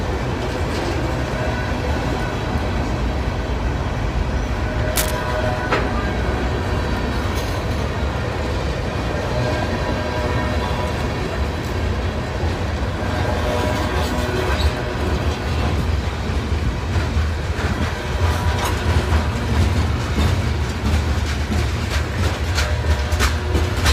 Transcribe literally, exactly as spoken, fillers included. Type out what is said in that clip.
(no speech)